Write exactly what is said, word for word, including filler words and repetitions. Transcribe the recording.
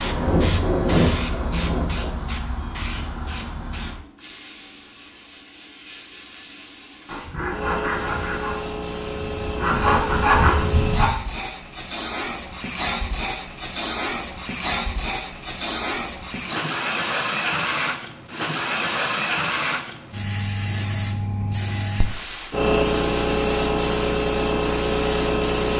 (no speech)